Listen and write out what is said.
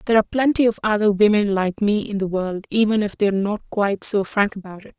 There are plenty of other women like me in the world, even if they're not quite so frank about it.